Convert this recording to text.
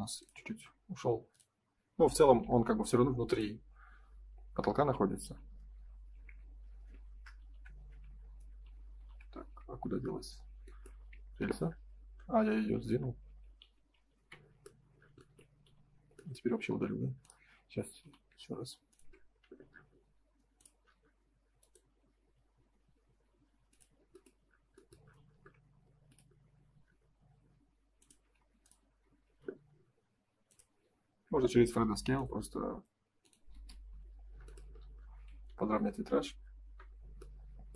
У нас чуть-чуть ушел. Но в целом он как бы все равно внутри потолка находится. Так, а куда делась рельса? А, я ее сдвинул. Теперь вообще удалю, да? Сейчас еще раз. Можно через Fredon Scale просто подровнять витраж.